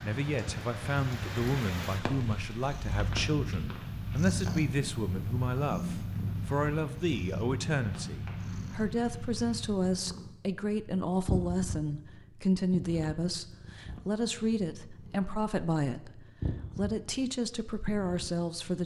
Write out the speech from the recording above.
Never yet have I found the woman by whom I should like to have children, unless it be this woman whom I love, for I love thee, O Eternity. Her death presents to us a great and awful lesson, continued the abbess. Let us read it and profit by it. Let it teach us to prepare ourselves for the